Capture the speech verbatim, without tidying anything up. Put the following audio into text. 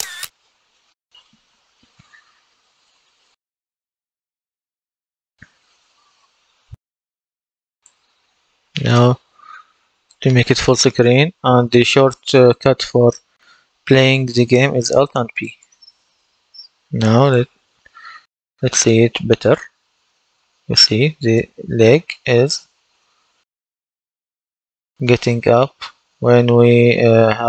Now to make it full screen, and the shortcut for playing the game is Alt and P. Now let, let's see it better. You see the leg is getting up when we uh, have